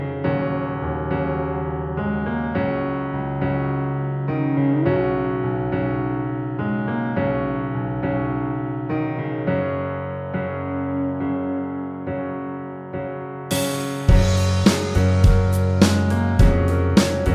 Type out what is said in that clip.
(no speech)